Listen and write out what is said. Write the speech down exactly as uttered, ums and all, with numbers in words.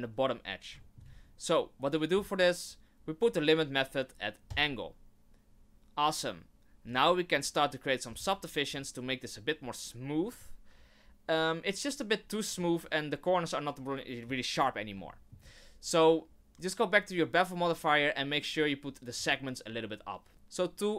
the bottom edge. So what do we do for this? We put the limit method at angle. Awesome. Now we can start to create some subdivisions to make this a bit more smooth. Um, it's just a bit too smooth and the corners are not really sharp anymore. So just go back to your bevel modifier and make sure you put the segments a little bit up. So to